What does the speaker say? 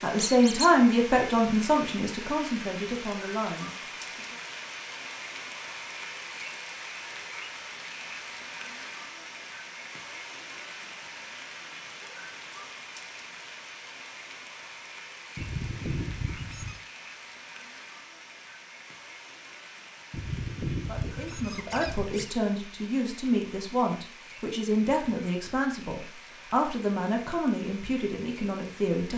At the same time, the effect on consumption is to concentrate it upon the lungs. But the increment of output is turned to use to meet this want, which is indefinitely expansible, after the manner commonly imputed in economic theory to